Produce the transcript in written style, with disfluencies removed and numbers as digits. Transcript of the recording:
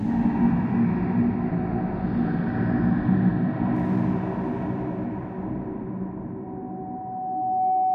(no speech)